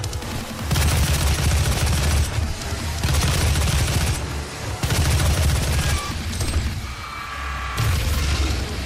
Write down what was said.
(no speech)